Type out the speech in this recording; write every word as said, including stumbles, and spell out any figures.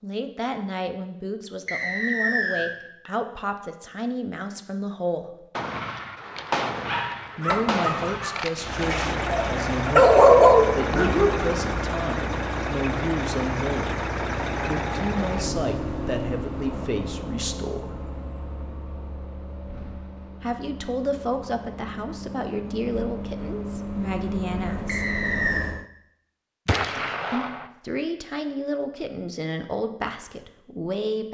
Late that night, when Boots was the only one awake, out popped a tiny mouse from the hole. No, my heart's best children, as you know, that in your present time, no years unholy, could to my sight that heavenly face restore. Have you told the folks up at the house about your dear little kittens? Raggedy Ann asked. Three tiny little kittens in an old basket, way back.